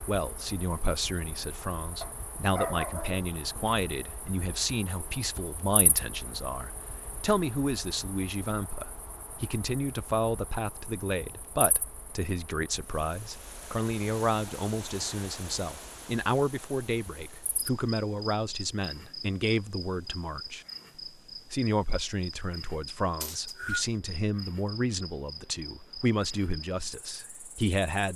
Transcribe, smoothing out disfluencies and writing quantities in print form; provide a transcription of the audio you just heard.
"Well, Signor Pastrini," said Franz, "now that my companion is quieted, and you have seen how peaceful my intentions are, tell me who is this Luigi Vampa?" He continued to follow the path to the glade, but, to his great surprise, Carlini arrived almost as soon as himself. An hour before daybreak, Cucumetto aroused his men and gave the word to march. Signor Pastrini turned towards Franz, who seemed to him the more reasonable of the two. We must do him justice. He had had